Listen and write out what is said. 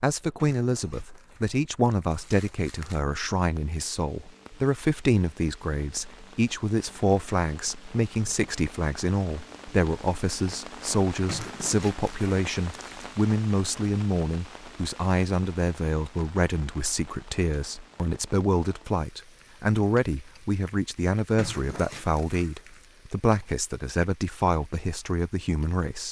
As for Queen Elizabeth, let each one of us dedicate to her a shrine in his soul. There are 15 of these graves, each with its 4 flags, making 60 flags in all. There were officers, soldiers, civil population, women mostly in mourning, whose eyes under their veils were reddened with secret tears on its bewildered flight. And already we have reached the anniversary of that foul deed, the blackest that has ever defiled the history of the human race.